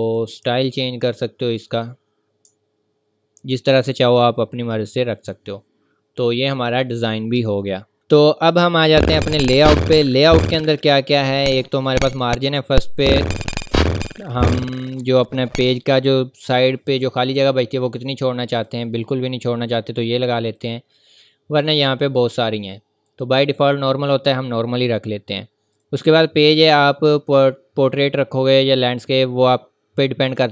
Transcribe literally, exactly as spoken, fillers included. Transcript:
तो style change कर सकते हो इसका, जिस तरह से चाहो आप अपनी मर्ज़ी से रख सकते हो। तो ये हमारा डिज़ाइन भी हो गया। तो अब हम आ जाते हैं अपने लेआउट पे। लेआउट के अंदर क्या क्या है, एक तो हमारे पास मार्जिन है। फर्स्ट पे हम जो अपने पेज का जो साइड पे जो खाली जगह बचती है वो कितनी छोड़ना चाहते हैं, बिल्कुल भी नहीं छोड़ना चाहते तो ये लगा लेते हैं, वरना यहाँ पे बहुत सारी हैं तो बाय डिफ़ॉल्ट नॉर्मल होता है, हम नॉर्मल ही रख लेते हैं। उसके बाद पेज है, आप पोर्ट्रेट रखोगे या लैंडस्केप वो आप पे डिपेंड करता है